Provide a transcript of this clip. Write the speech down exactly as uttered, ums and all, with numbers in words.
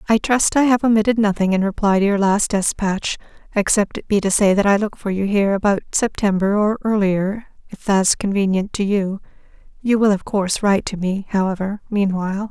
I trust I have omitted nothing in reply to your last despatch, except it be to say that I look for you here about September or earlier, if that's convenient to you. You will of course write to me, however, meanwhile.